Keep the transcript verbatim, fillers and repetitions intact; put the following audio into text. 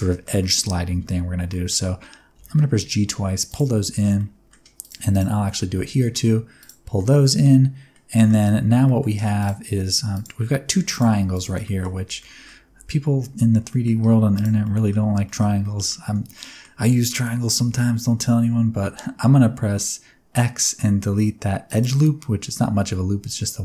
sort of edge sliding thing we're going to do. So I'm going to press G twice, pull those in, and then I'll actually do it here too. Pull those in, and then now what we have is um, we've got two triangles right here, which people in the three D world on the internet really don't like triangles. I'm, I use triangles sometimes, don't tell anyone, but I'm going to press X and delete that edge loop, which is not much of a loop, it's just a